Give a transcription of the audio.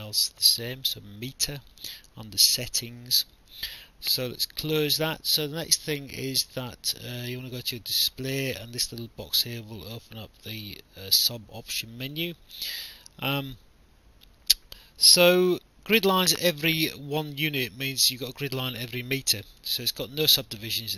else the same, so meter on the settings. So let's close that. So the next thing is that you want to go to your display, and this little box here will open up the sub option menu. So grid lines every 1 unit means you've got a grid line every meter, so it's got no subdivisions